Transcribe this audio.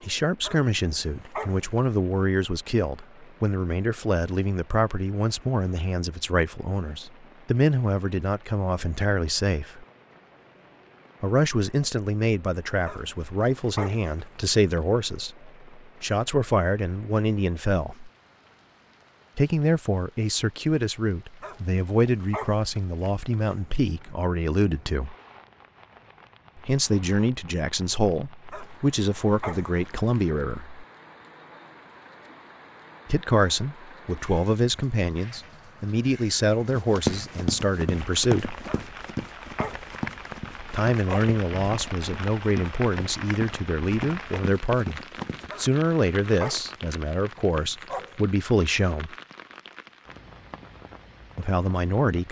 A sharp skirmish ensued, in which one of the warriors was killed, when the remainder fled, leaving the property once more in the hands of its rightful owners. The men, however, did not come off entirely safe. A rush was instantly made by the trappers, with rifles in hand, to save their horses. Shots were fired, and one Indian fell. Taking therefore a circuitous route, they avoided recrossing the lofty mountain peak already alluded to. Hence they journeyed to Jackson's Hole, which is a fork of the great Columbia River. Kit Carson, with 12 of his companions, immediately saddled their horses and started in pursuit. Time in learning the loss was of no great importance either to their leader or their party. Sooner or later this, as a matter of course, would be fully shown. Of how the minority